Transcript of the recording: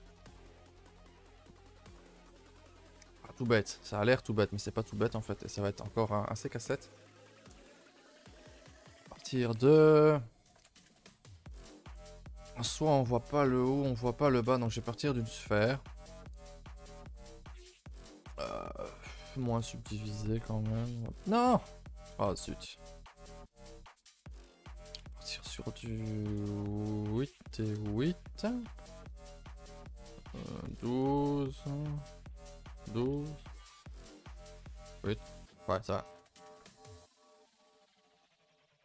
Tout bête, ça a l'air tout bête, mais c'est pas tout bête en fait, et ça va être encore un CK7. À partir de... Soit on voit pas le haut, on voit pas le bas, donc je vais partir d'une sphère. Moins subdivisé quand même. Non! Ah zut. Partir sur du 8 et 8. 12... 12... 8... Ouais, ça va.